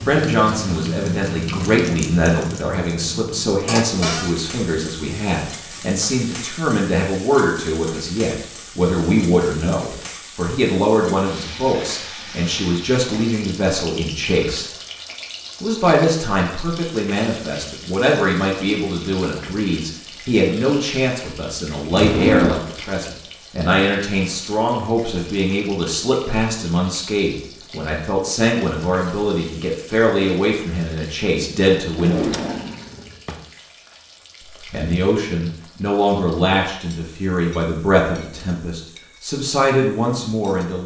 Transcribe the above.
Fred Johnson was evidently greatly nettled at our having slipped so handsomely through his fingers as we had, and seemed determined to have a word or two with us yet, whether we would or no, for he had lowered one of his boats, and she was just leaving the vessel in chase. It was by this time perfectly manifest that whatever he might be able to do in a breeze, he had no chance with us in a light air like the present, and I entertained strong hopes of being able to slip past him unscathed, when I felt sanguine of our ability to get fairly away from him in a chase dead to windward. And the ocean, no longer lashed into fury by the breath of the tempest, subsided once more into